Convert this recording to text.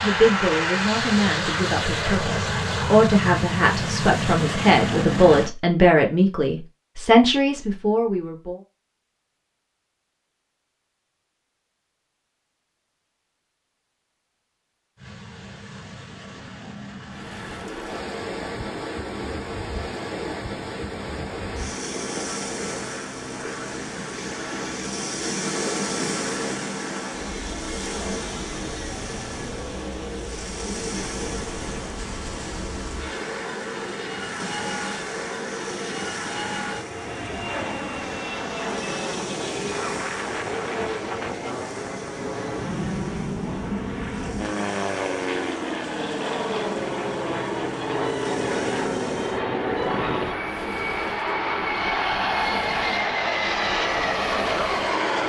The big bully was not a man to give up his purpose, or to have the hat swept from his head with a bullet and bear it meekly. Centuries before we were born.